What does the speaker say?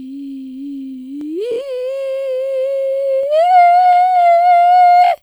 (no speech)